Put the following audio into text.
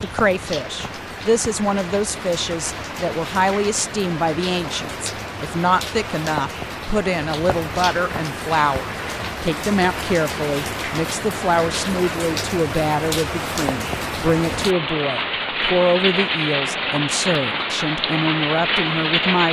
The crayfish. This is one of those fishes that were highly esteemed by the ancients. If not thick enough, put in a little butter and flour. Take them out carefully, mix the flour smoothly to a batter with the cream, bring it to a boil, pour over the eels, and serve, and interrupting her with my